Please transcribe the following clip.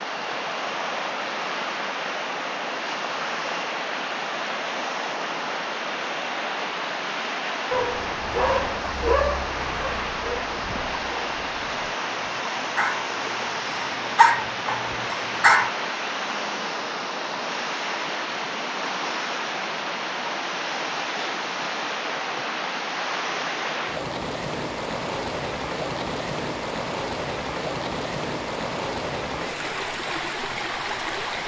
(no speech)